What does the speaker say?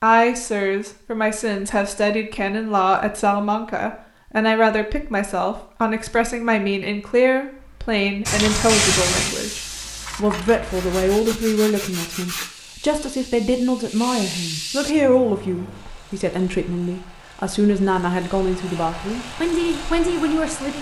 I, sirs, for my sins have studied canon law at Salamanca, and I rather pick myself on expressing my mean in clear, plain, and intelligible language. Was dreadful the way all the three were looking at him, just as if they did not admire him. Look here, all of you, he said entreatingly, as soon as Nana had gone into the bathroom. Wendy, when you were sleeping